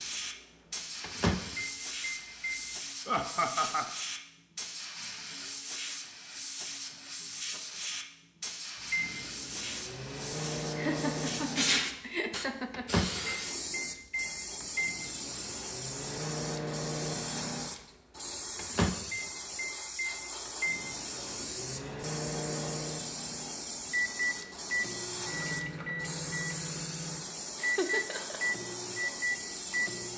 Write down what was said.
(no speech)